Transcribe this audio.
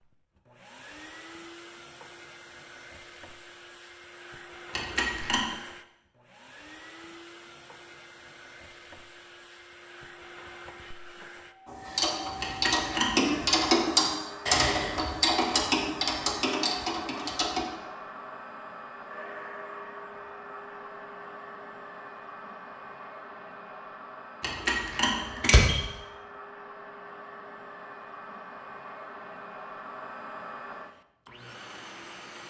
(no speech)